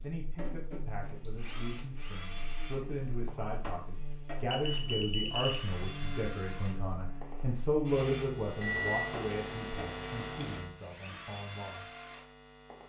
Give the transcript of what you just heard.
Then he picked up the packet with its leaf and string, slipped it into his side pocket, gathered together the arsenal which would decorate Quintana, and so loaded with weapons walked away at Newport and seated himself on a fallen log.